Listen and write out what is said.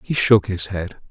He shook his head.